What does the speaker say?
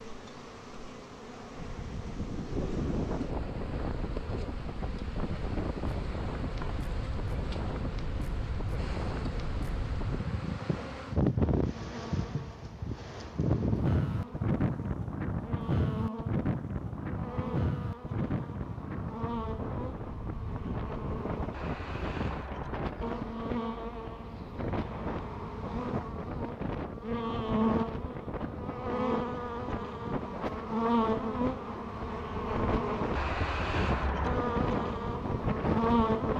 (no speech)